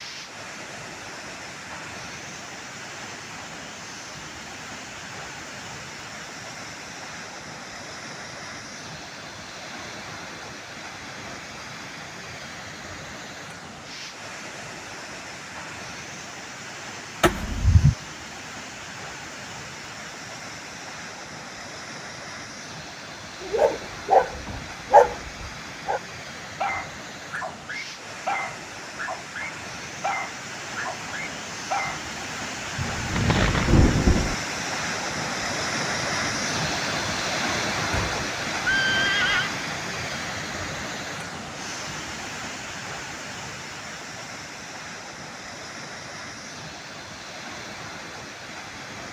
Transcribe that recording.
(no speech)